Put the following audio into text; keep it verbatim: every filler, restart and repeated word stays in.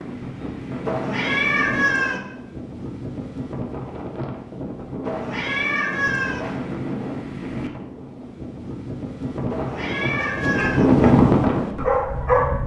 (no speech)